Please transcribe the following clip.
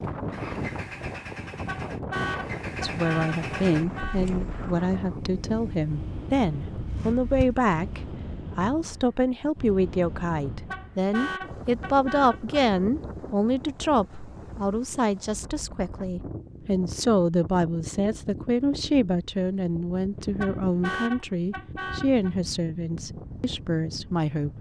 It's where I have been and what I have to tell him. Then, on the way back, I'll stop and help you with your kite. Then, it popped up again, only to drop out of sight just as quickly. And so the Bible says the Queen of Sheba turned and went to her own country, she and her servants. Whispers, my hope.